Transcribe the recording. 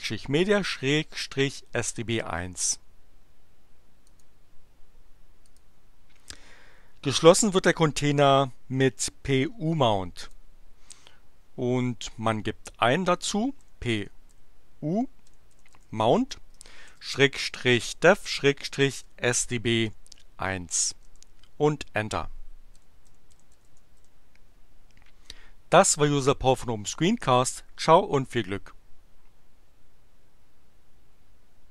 media-sdb1. Geschlossen wird der Container mit pu-mount und man gibt ein dazu pu-mount /dev/sdb1 und Enter. Das war User Power von Open Screencast. Ciao und viel Glück!